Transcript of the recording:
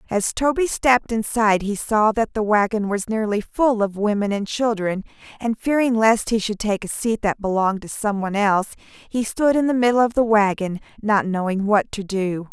As Toby stepped inside, he saw that the wagon was nearly full of women and children, and fearing lest he should take a seat that belonged to someone else, he stood in the middle of the wagon, not knowing what to do.